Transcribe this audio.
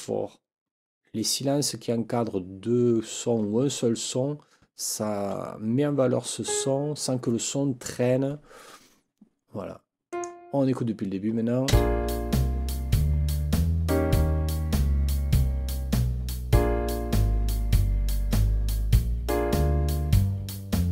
fort. Les silences qui encadrent 2 sons ou un seul son, ça met en valeur ce son sans que le son traîne. Voilà. On écoute depuis le début maintenant.